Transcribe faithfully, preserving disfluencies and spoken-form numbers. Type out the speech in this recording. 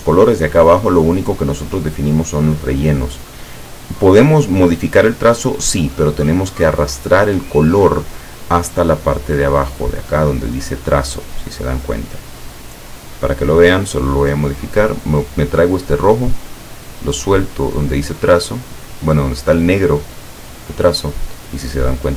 colores de acá abajo lo único que nosotros definimos son los rellenos. ¿Podemos modificar el trazo? Sí, pero tenemos que arrastrar el color hasta la parte de abajo, de acá donde dice trazo, si se dan cuenta. Para que lo vean, solo lo voy a modificar. Me, me traigo este rojo, lo suelto donde dice trazo, bueno, donde está el negro de trazo, y si se dan cuenta